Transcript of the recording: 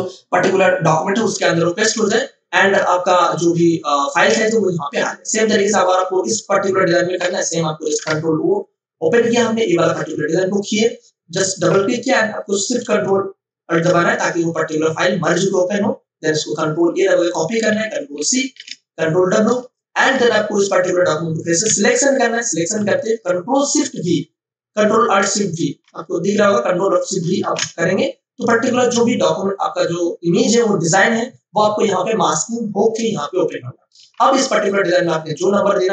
Particular document है उसके अंदर पेस्ट हो जाए एंड आपका जो भी फाइल साइज है वो यहाँ पे आ जाए। सेम तरीके से अगर आपको इस पर्टिकुलर डिजाइन में करना है, सेम आपको इस कंट्रोल वो ओपन किया हमने, ये वाला पर्टिकुलर डिजाइन को किए, जस्ट डबल क्लिक किया, आपको शिफ्ट कंट्रोल अल्ट दबाना है ताकि वो पर्टिकुलर फाइल मर्ज होकर ओपन हो। देन इसको कंट्रोल ए दबा के कॉपी करना है, control C, control W and then आपको इस पर्टिकुलर डॉक्यूमेंट को फिर से सिलेक्शन करना है। सिलेक्शन करते control shift we, control alt shift we, आपको दिख रहा होगा कंट्रोल अल्ट शिफ्ट वी आप करेंगे तो पर्टिकुलर जो भी डॉक्यूमेंट आपका जो इमेज है वो डिजाइन है वो आपको यहाँ पे मास्किंग होके यहाँ पे ओपन होगा। अब इस पर्टिकुलर डिजाइन में आपने जो नंबर देना